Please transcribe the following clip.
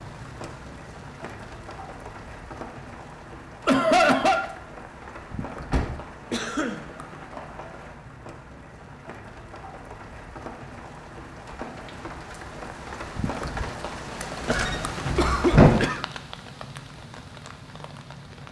(no speech)